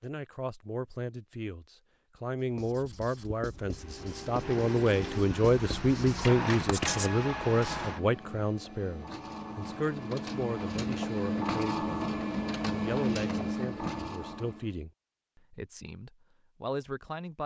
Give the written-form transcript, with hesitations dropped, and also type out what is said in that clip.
Then I crossed more planted fields, climbing more barbed wire fences and stopping on the way to enjoy the sweetly quaint music of a little chorus of white-crowned sparrows, and skirted once more the muddy shore of Hays Pond, where the yellow legs and sandpipers were still feeding. It seemed, while his reclining